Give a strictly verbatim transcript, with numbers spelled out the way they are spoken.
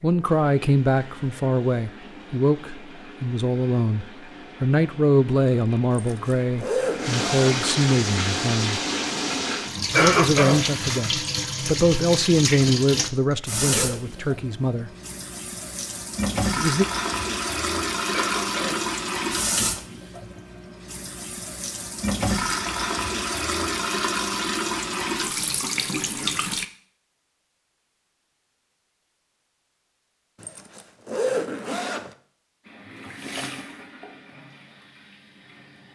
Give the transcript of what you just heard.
One cry came back from far away. He woke and was all alone. Her night robe lay on the marble grey, and the cold sea maiden was home. How it was arranged, I forget, but both Elsie and Jamie lived for the rest of winter with Turkey's mother. It was the